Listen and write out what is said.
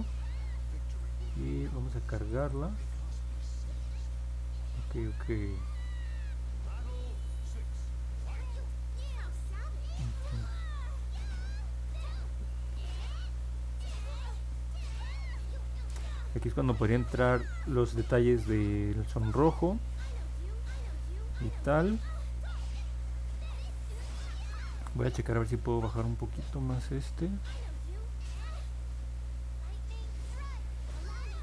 y vamos a cargarla. Ok. Aquí es cuando podría entrar los detalles del sonrojo y tal. Voy a checar a ver si puedo bajar un poquito más este.